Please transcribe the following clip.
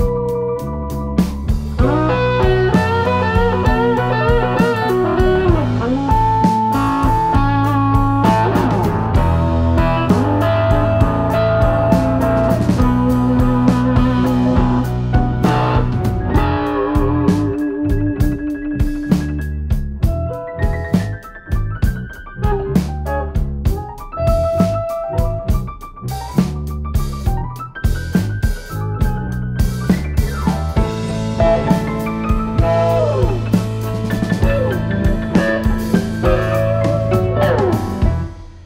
(no speech)